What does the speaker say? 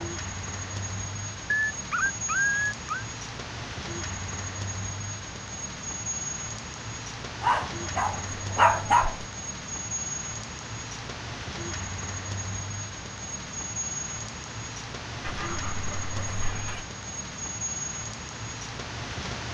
(no speech)